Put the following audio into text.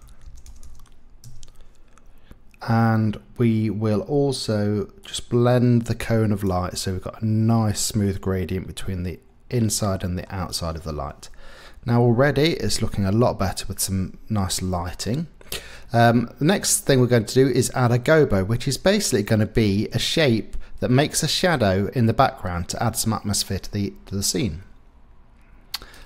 And we will also just blend the cone of light so we've got a nice smooth gradient between the inside and the outside of the light. Now already it's looking a lot better with some nice lighting. The next thing we're going to do is add a gobo, which is basically going to be a shape that makes a shadow in the background to add some atmosphere to the scene.